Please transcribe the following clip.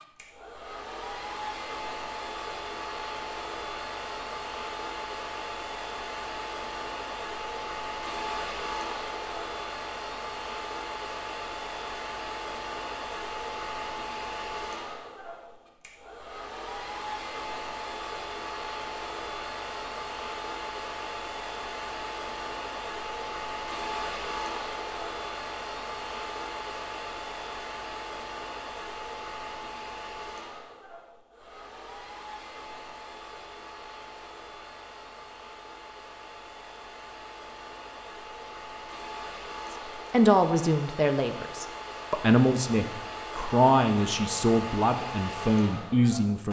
And all resumed their labours. Animal's neck, crying as she saw blood and foam oozing from